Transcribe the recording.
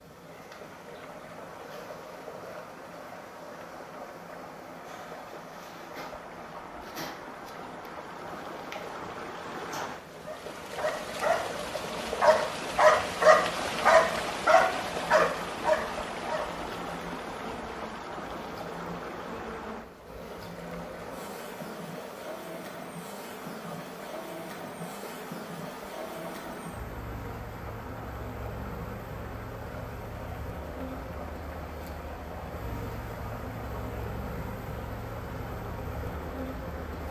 (no speech)